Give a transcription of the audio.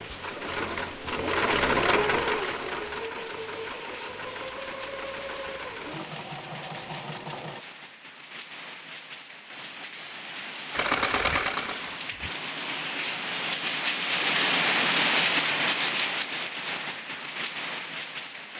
(no speech)